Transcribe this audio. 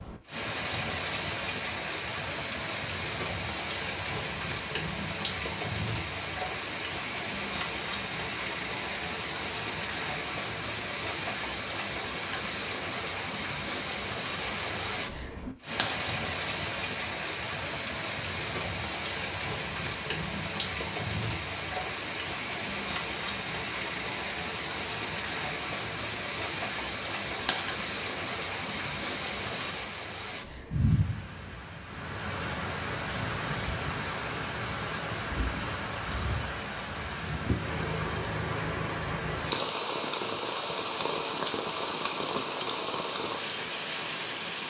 (no speech)